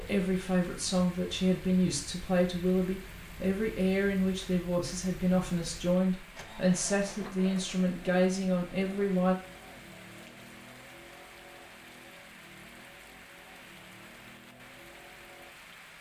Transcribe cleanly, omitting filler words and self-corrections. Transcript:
every favourite song that she had been used to play to Willoughby, every air in which their voices had been oftenest joined, and sat at the instrument gazing on every light